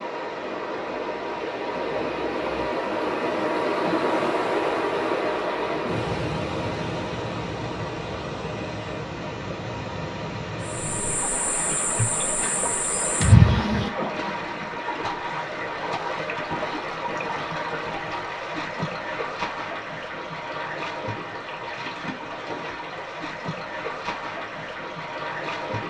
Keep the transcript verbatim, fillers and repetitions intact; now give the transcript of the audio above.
(no speech)